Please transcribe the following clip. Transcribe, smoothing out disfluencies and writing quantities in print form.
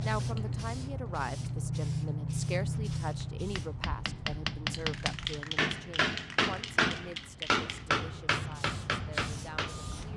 Now, from the time he had arrived, this gentleman had scarcely touched any repast that had been served up to him in his chamber. Once, in the midst of this delicious silence, there resounded a